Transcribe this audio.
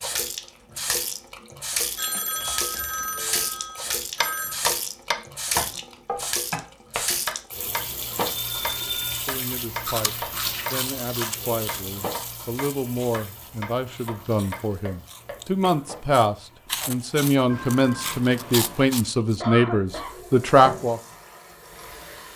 Filling it is pipe, then added quietly, a little more, and I should have done for him. 2 months passed, and Semyon commenced to make the acquaintance of his neighbors, the track walkers.